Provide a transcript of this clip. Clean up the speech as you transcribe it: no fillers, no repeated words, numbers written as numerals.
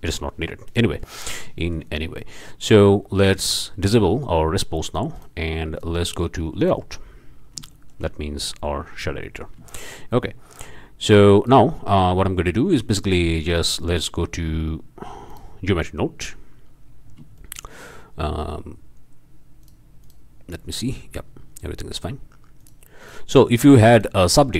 it is not needed in any way. So let's disable our response now, and let's go to layout. That means our shell editor. Okay, so now what I'm going to do is basically just let's go to geometry node. Let me see. Yep, everything is fine. So if you had a subdiv